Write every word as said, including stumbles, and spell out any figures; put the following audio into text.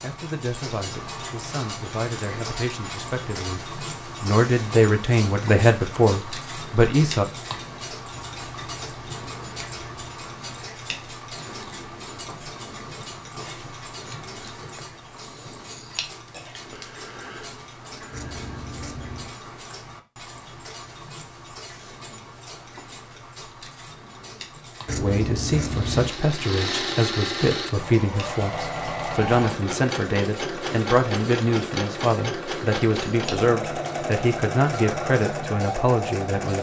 After the death of Isaac, his sons divided their habitations respectively, nor did they retain what they had before, but Esau way to seek for such pasturage as was fit for feeding his flocks. So Jonathan sent for David, and brought him good news from his father, that he was to be preserved, that he could not give credit to an apology that was